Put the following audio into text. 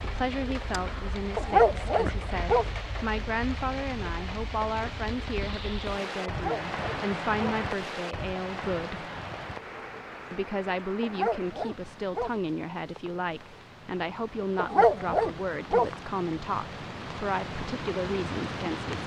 The pleasure he felt was in his face as he said, "My grandfather and I hope all our friends here have enjoyed their dinner and find my birthday ale good. Because I believe you can keep a still tongue in your head if you like, and I hope you'll not let drop a word till it's common talk, for I've particular reasons against its